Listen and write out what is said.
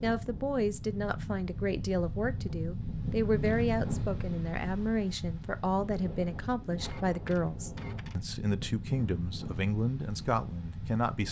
Now if the boys did not find a great deal of work to do, they were very outspoken in their admiration for all that had been accomplished by the girls. In the two kingdoms of England and Scotland cannot be